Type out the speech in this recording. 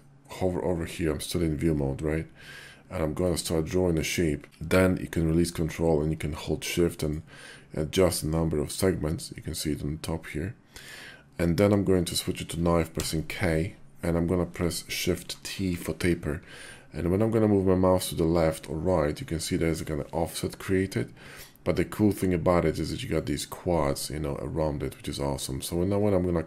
hover over here. I'm still in view mode, right? And I'm going to start drawing a shape. Then you can release control and you can hold shift and adjust the number of segments. You can see it on the top here. And then I'm going to switch it to knife, pressing K, and I'm going to press shift T for taper. And when I'm going to move my mouse to the left or right, you can see there's a kind of offset created. But the cool thing about it is that you got these quads, you know, around it, which is awesome. So now when I'm going to